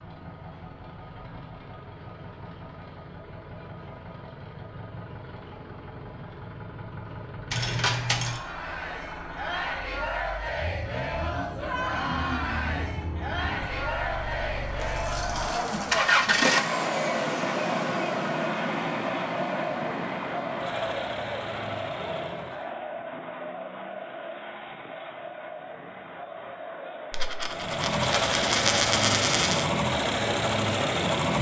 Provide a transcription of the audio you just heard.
(no speech)